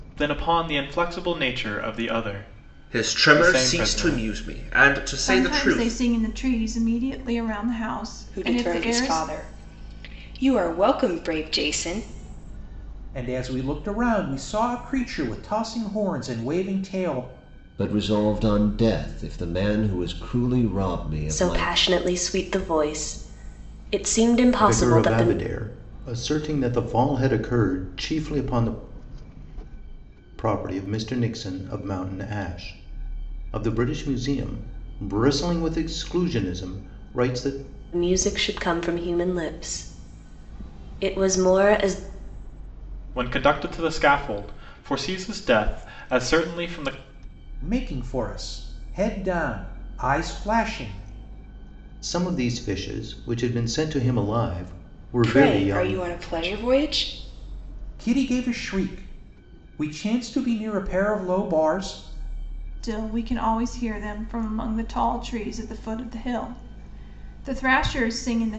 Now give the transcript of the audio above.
than upon the inflexible nature of the other. His tremor ceased to amuse me, and to say the truth... Sometimes they sing in the trees immediately around the house. Who deterred his father? You are welcome, brave Jason. And as we looked around, we saw a creature with tossing horns and waving tail, but resolved on death if the man who has cruelly robbed me of so passionately sweet the voice, it seemed impossible that Aberdare, asserting that the fall had occurred chiefly upon the property of Mr. Nixon of Mountain Ash, of the British Museum, bristling with exclusionism, writes that music should come from human lips. It was more as... When conducted to the scaffold, foresees his death as certainly from the... Making for us, head down, eyes flashing. Some of these fishes, which had been sent to him alive, were very young. Are you on a pleasure voyage? Kitty gave a shriek. We chanced to be near a pair of low bars. Still, we can always hear them from among the tall trees at the foot of the hill. The thrashers sing in the